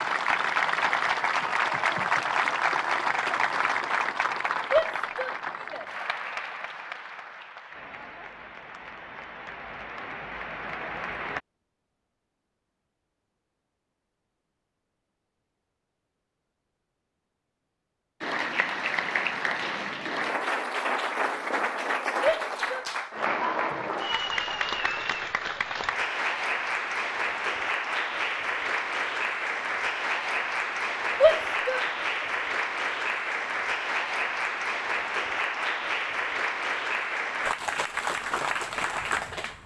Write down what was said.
(no speech)